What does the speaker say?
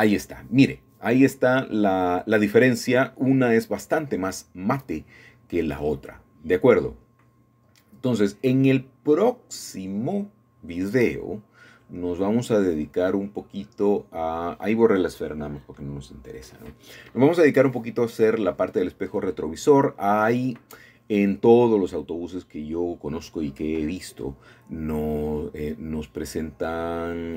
Ahí está, mire, ahí está la diferencia. Una es bastante más mate que la otra, ¿de acuerdo? Entonces, en el próximo video nos vamos a dedicar un poquito a... Ahí borré la esfera nada más porque no nos interesa, ¿no? Nos vamos a dedicar un poquito a hacer la parte del espejo retrovisor. Hay en todos los autobuses que yo conozco y que he visto, nos presentan